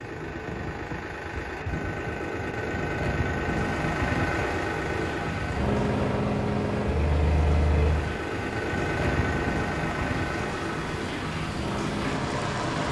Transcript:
(no speech)